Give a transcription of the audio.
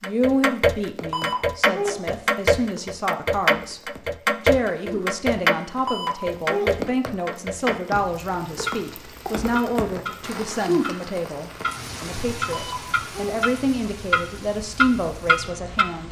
"You have beat me," said Smith as soon as he saw the cards. Jerry, who was standing on top of the table with banknotes and silver dollars round his feet, was now ordered to descend from the table, and the Patriot, and everything indicated that a steamboat race was at hand.